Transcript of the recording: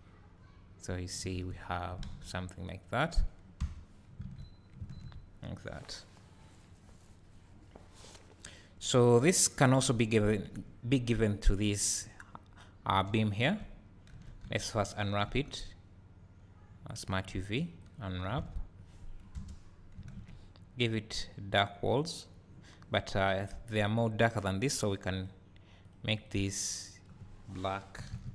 So you see we have something like that. Like that. So this can also be given to this beam here. Let's first unwrap it. Smart UV, unwrap. Give it dark walls, but they are more darker than this, so we can make this black